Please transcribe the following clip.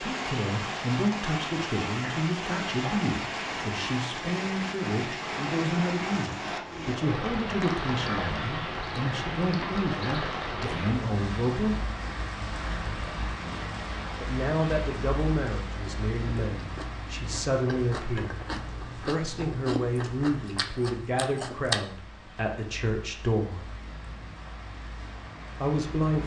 care and don't touch the trigger until you've got your bee. If she spans your itch and goes another bee. But you hold it to the tension line, and if she goes over, then hold over. But now that the double mount was near the man, she suddenly appeared, thrusting her way rudely through the gathered crowd at the church door. I was blind